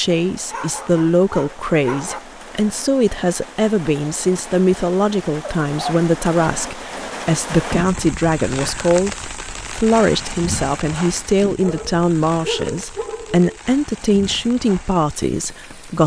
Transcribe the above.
chase is the local craze, and so it has ever been since the mythological times when the Tarasque, as the county dragon was called, flourished himself and his tail in the town marshes and entertained shooting parties,